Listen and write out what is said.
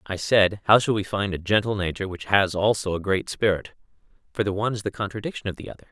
I said, how shall we find a gentle nature which has also a great spirit? For the one is the contradiction of the other.